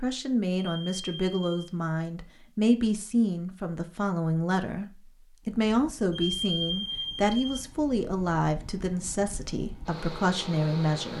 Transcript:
impression made on Mr. Bigelow's mind may be seen from the following letter. It may also be seen that he was fully alive to the necessity of precautionary measures.